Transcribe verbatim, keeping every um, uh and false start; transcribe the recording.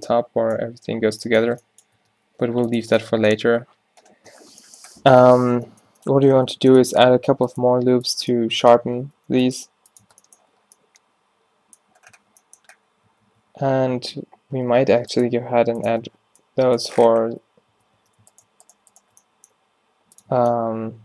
top where everything goes together, but we'll leave that for later. Um, what we want to do is add a couple of more loops to sharpen these, and we might actually go ahead and add those for um,